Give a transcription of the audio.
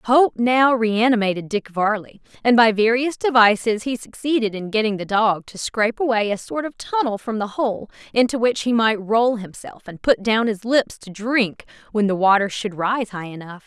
Hope now reanimated Dick Varley, and by various devices he succeeded in getting the dog to scrape away a sort of tunnel from the hole into which he might roll himself and put down his lips to drink when the water should rise high enough.